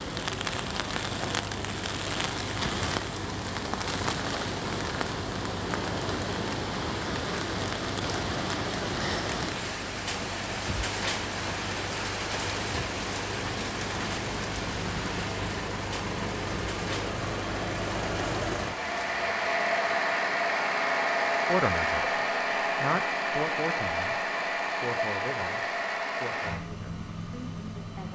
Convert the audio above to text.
Order method. Not for fortune, or for a living, or for a living.